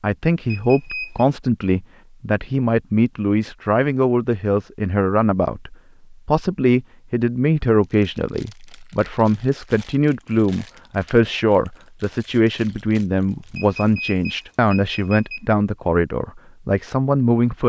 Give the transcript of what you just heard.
I think he hoped constantly that he might meet Louise driving over the hills in her runabout. Possibly he did meet her occasionally, but from his continued gloom I felt sure the situation between them was unchanged. As she went down the corridor, like someone moving